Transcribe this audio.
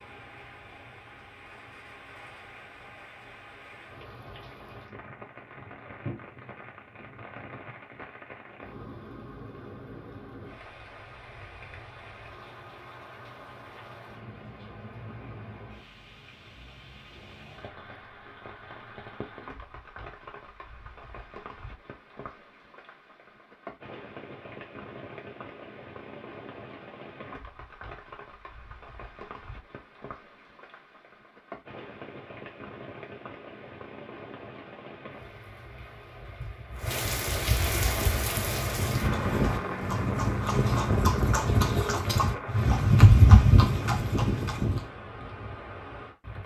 (no speech)